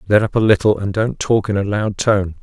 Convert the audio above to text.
Let up a little and don't talk in a loud tone.